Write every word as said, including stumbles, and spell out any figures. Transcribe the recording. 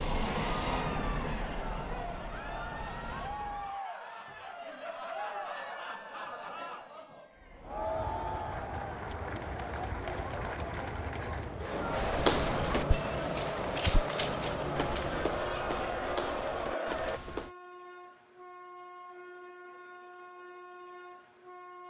(no speech)